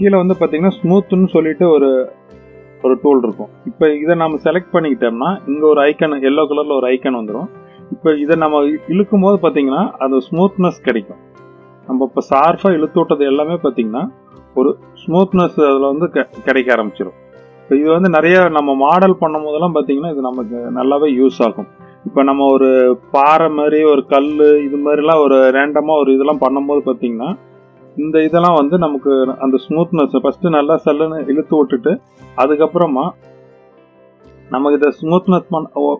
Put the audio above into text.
கீழே வந்து பார்த்தீங்கன்னா ஸ்மூத்னு சொல்லிட்டு ஒரு டூல் இருக்கும். இப்போ இதை நம்ம செலக்ட் பண்ணிக்கிட்டோம்னா இங்கே ஒரு ஐக்கன் எல்லோ கலரில் ஒரு ஐக்கன் வந்துடும். இப்போ இதை நம்ம இழுக்கும் போது பார்த்தீங்கன்னா அது ஸ்மூத்னஸ் கிடைக்கும். நம்ம இப்போ ஷார்ப்பாக இழுத்து விட்டது எல்லாமே பார்த்தீங்கன்னா ஒரு ஸ்மூத்னஸ் அதில் வந்து கிடைக்க ஆரம்பிச்சிடும். இப்போ இது வந்து நிறைய நம்ம மாடல் பண்ணும் போதெல்லாம் பார்த்தீங்கன்னா இது நமக்கு நல்லாவே யூஸ் ஆகும். இப்போ நம்ம ஒரு பாறை மாதிரி ஒரு கல் இது மாதிரிலாம் ஒரு ரேண்டமாக ஒரு இதெல்லாம் பண்ணும்போது பார்த்தீங்கன்னா இந்த இதெல்லாம் வந்து நமக்கு அந்த ஸ்மூத்னஸ் ஃபஸ்ட்டு நல்லா செல்லுன்னு இழுத்து விட்டுட்டு அதுக்கப்புறமா நமக்கு இதை ஸ்மூத்னஸ்